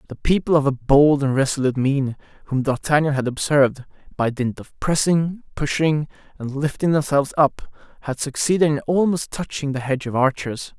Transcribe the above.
The people of a bold and resolute mien, whom D'Artagnan had observed, by dint of pressing, pushing, and lifting themselves up, had succeeded in almost touching the hedge of archers.